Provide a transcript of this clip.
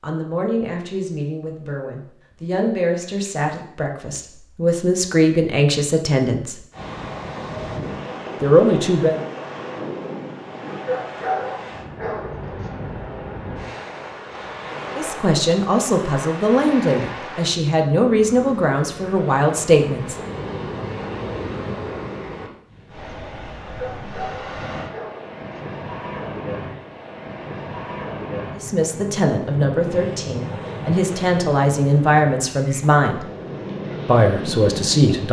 On the morning after his meeting with Berwin, the young barrister sat at breakfast with Miss Greeb in anxious attendance. There are only 2 beds. This question also puzzled the landlady, as she had no reasonable grounds for her wild statements. Dismissed the tenant of number 13 and his tantalizing environments from his mind. Fire so as to see it.